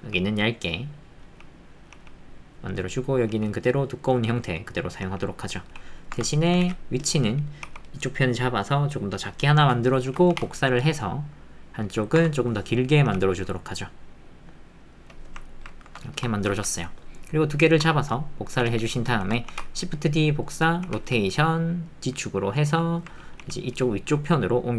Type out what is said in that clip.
여기는 얇게 만들어주고 여기는 그대로 두꺼운 형태 그대로 사용하도록 하죠. 대신에 위치는 이쪽 편을 잡아서 조금 더 작게 하나 만들어주고 복사를 해서 한쪽은 조금 더 길게 만들어주도록 하죠. 이렇게 만들어줬어요. 그리고 두 개를 잡아서 복사를 해주신 다음에 Shift D 복사, 로테이션, G축으로 해서 이제 이쪽 위쪽 편으로